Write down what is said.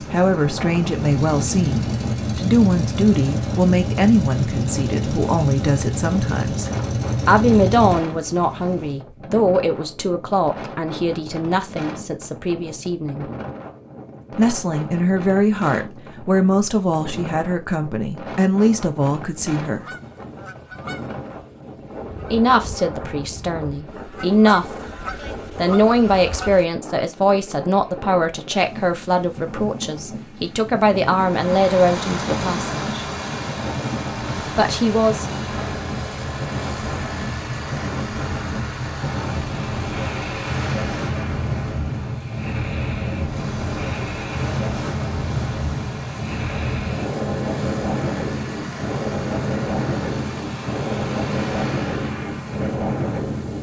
however strange it may well seem. To do one's duty will make anyone conceited who only does it sometimes. Abby Midon was not hungry, though it was 2 o'clock and he had eaten nothing since the previous evening. Nestling in her very heart, where most of all she had her company, and least of all could see her. "Enough," said the priest sternly. "Enough." Then, knowing by experience that his voice had not the power to check her flood of reproaches, he took her by the arm and led her out into the passage. But he was...